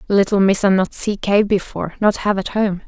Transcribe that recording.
Little Miss and not see Cave before, not have at home.